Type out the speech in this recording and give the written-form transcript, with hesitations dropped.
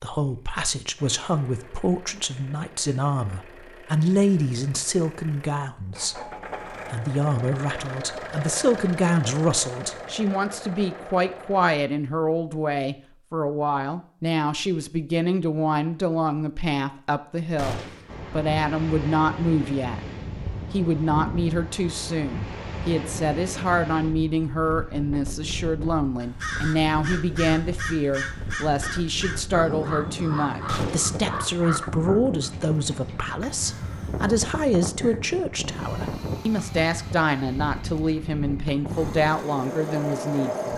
The whole passage was hung with portraits of knights in armour and ladies in silken gowns. And the armour rattled, and the silken gowns rustled. She wants to be quite quiet in her old way for a while. Now she was beginning to wind along the path up the hill, but Adam would not move yet. He would not meet her too soon. He had set his heart on meeting her in this assured loneliness, and now he began to fear lest he should startle her too much. The steps are as broad as those of a palace, and as high as to a church tower. He must ask Dinah not to leave him in painful doubt longer than was needful.